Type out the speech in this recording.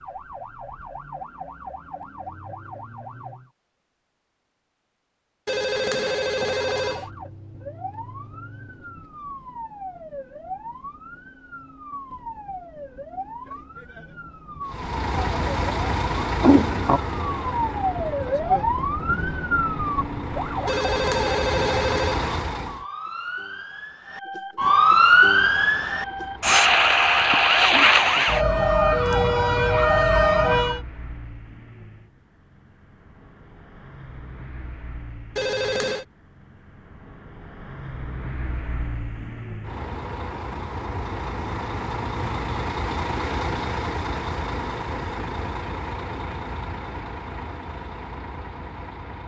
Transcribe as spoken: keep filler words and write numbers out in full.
(no speech)